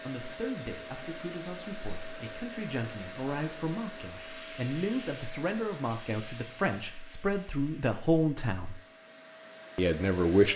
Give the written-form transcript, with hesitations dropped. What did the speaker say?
On the third day after Kutuzov's report, a country gentleman arrived from Moscow, and news of the surrender of Moscow to the French spread through the whole town. He had never wished